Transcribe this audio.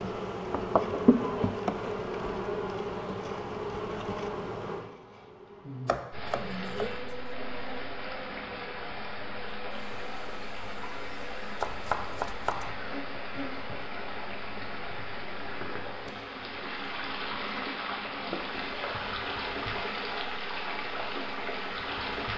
(no speech)